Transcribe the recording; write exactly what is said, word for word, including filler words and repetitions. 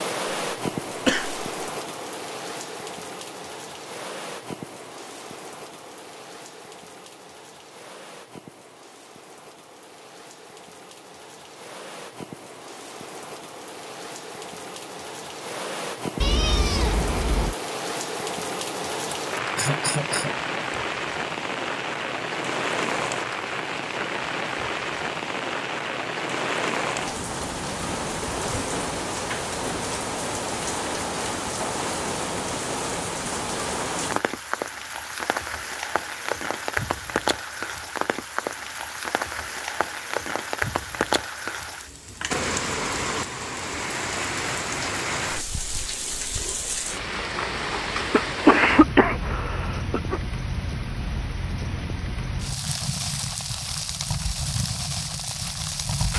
(no speech)